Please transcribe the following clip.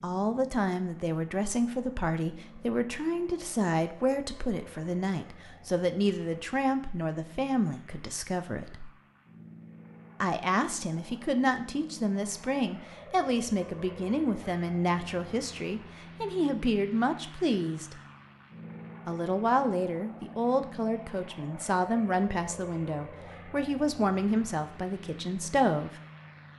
All the time that they were dressing for the party, they were trying to decide where to put it for the night, so that neither the tramp nor the family could discover it. I asked him if he could not teach them this spring, at least make a beginning with them in natural history, and he appeared much pleased. A little while later, the old colored coachman saw them run past the window, where he was warming himself by the kitchen stove.